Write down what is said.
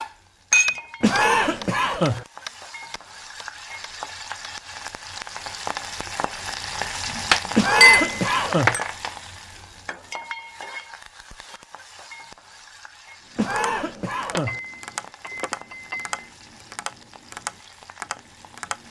(no speech)